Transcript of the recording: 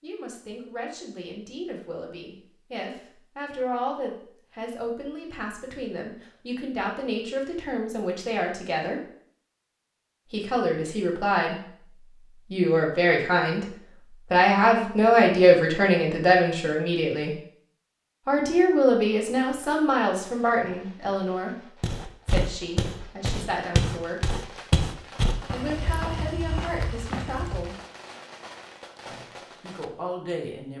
You must think wretchedly indeed of Willoughby, if, after all that has openly passed between them, you can doubt the nature of the terms on which they are together." He coloured as he replied, "You are very kind, but I have no idea of returning into Devonshire immediately." "Our dear Willoughby is now some miles from Barton, Elinor," said she, as she sat down to work, "and with how heavy a heart does he travel?" "You go all day and never